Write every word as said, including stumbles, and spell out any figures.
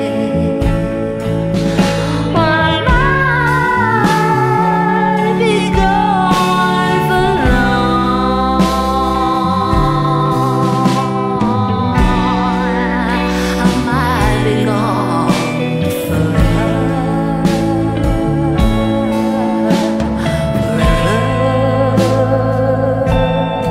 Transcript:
(no speech)